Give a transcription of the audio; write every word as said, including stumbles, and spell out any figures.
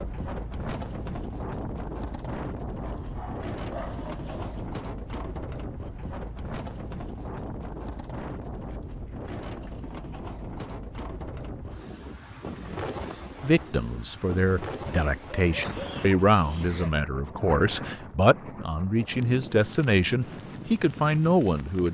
victims for their delectation. A round is a matter of course, but on reaching his destination he could find no one who would